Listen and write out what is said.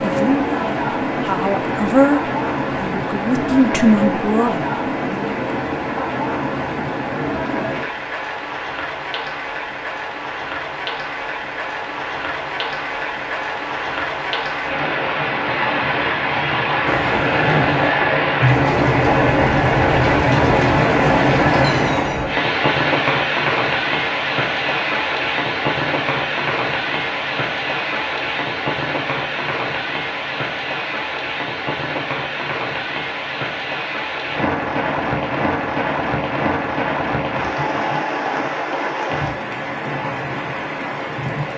However, I will go with you to my world.